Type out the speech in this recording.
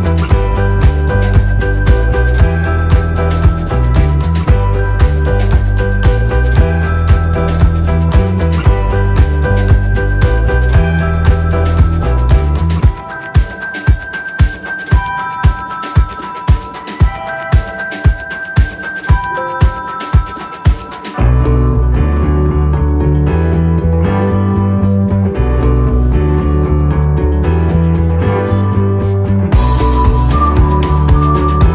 (no speech)